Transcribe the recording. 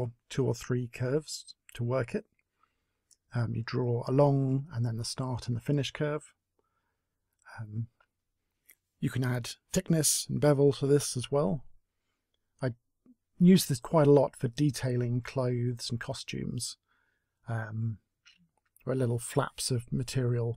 2 or 3 curves to work it. You draw along and then the start and the finish curve. You can add thickness and bevel to this as well. I use this quite a lot for detailing clothes and costumes, where little flaps of material